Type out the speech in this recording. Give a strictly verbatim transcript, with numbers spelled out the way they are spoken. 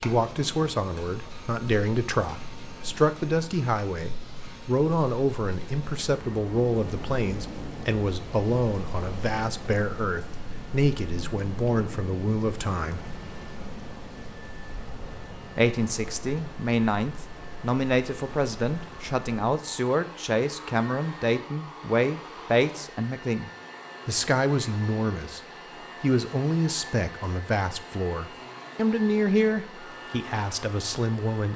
He walked his horse onward, not daring to trot, struck the dusty highway, rode on over an imperceptible roll of the plains, and was alone on a vast bare earth, naked as when born from the womb of time. eighteen sixty, May ninth. Nominated for president, shutting out Seward, Chase, Cameron, Dayton, Wade, Bates, and McLean. The sky was enormous. He was only a speck on the vast floor. "Am to near here?" he asked of a slim woman